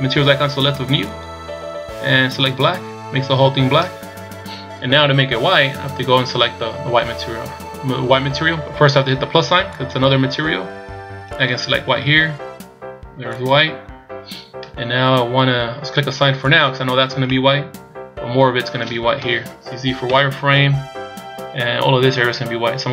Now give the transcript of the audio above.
materials icon, select with new, and select black. Makes the whole thing black. And now to make it white, I have to go and select the white material. But first I have to hit the plus sign, because it's another material. I can select white here. There's white. And now I want to, let's click assign for now, because I know that's going to be white. But more of it's going to be white here. CZ for wireframe. And all of this area is going to be white. So